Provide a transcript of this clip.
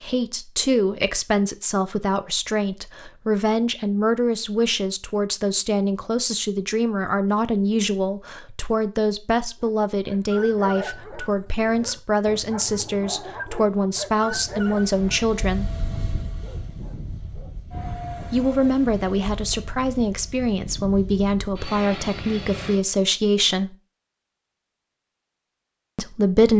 Hate, too, expends itself without restraint. Revenge and murderous wishes towards those standing closest to the dreamer are not unusual, toward those best beloved in daily life, toward parents, brothers, and sisters, toward one's spouse and one's own children. You will remember that we had a surprising experience when we began to apply our technique of free association. The bidden